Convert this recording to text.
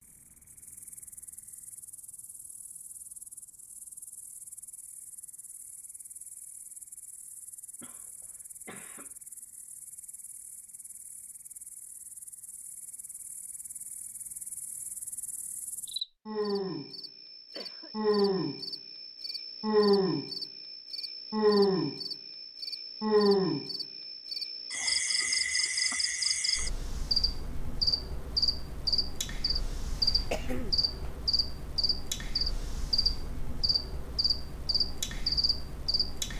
(no speech)